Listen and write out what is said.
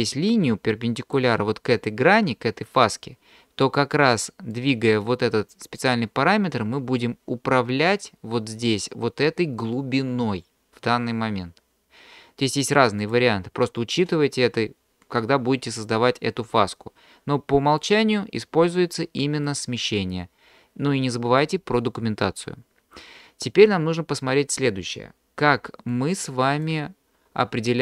линию перпендикуляр вот к этой грани, к этой фаске, то как раз двигая вот этот специальный параметр, мы будем управлять вот здесь, вот этой глубиной в данный момент. Здесь есть разные варианты, просто учитывайте это, когда будете создавать эту фаску. Но по умолчанию используется именно смещение. Ну и не забывайте про документацию. Теперь нам нужно посмотреть следующее. Как мы с вами определяем